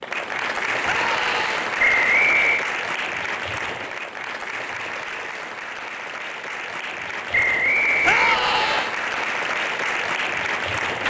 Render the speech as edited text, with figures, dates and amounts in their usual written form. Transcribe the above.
(no speech)